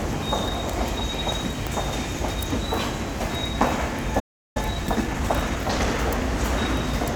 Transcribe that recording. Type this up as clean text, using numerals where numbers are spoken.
(no speech)